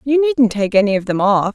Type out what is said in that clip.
You needn't take any of them off.